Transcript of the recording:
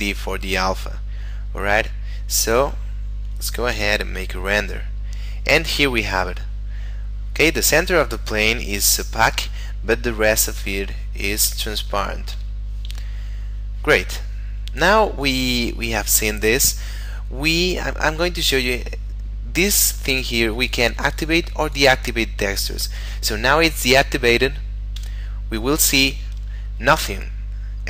be for the alpha. Alright, so let's go ahead and make a render, and here we have it. Okay, the center of the plane is opaque, but the rest of it is transparent. Great. Now we have seen this. I'm going to show you this thing here. We can activate or deactivate textures. So now it's deactivated. We will see nothing,